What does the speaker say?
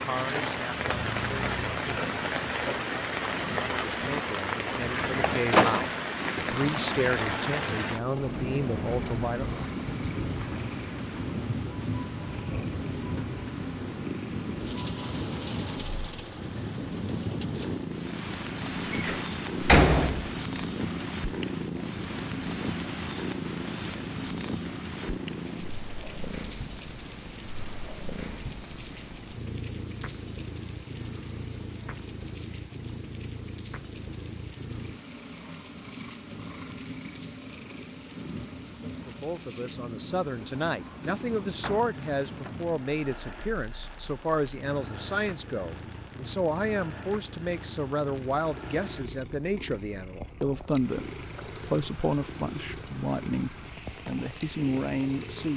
cars after searching for takeaway headed for the cave mouth. 3 stared intently down the beam of ultraviolet light. Both of us on the Southern tonight. Nothing of the sort has before made its appearance so far as the annals of science go, and so I am forced to make some rather wild guesses at the nature of the animal. Of thunder, close upon a flash, lightning, and the hissing rain ceased.